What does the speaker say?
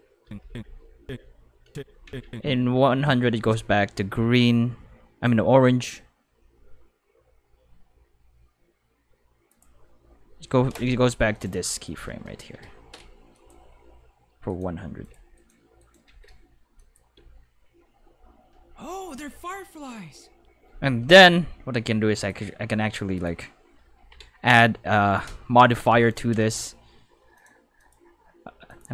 In 100, it goes back to green. I mean, orange. It goes back to this keyframe right here for 100. Oh, they're fireflies. And then what I can do is I can actually like add a modifier to this.